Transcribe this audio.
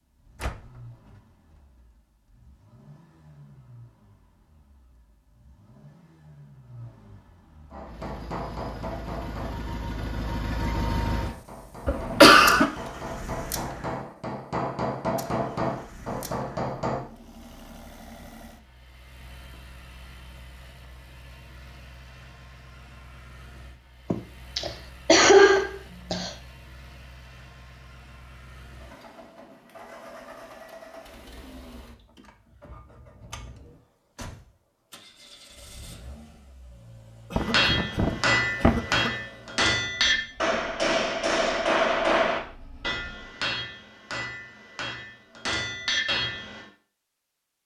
(no speech)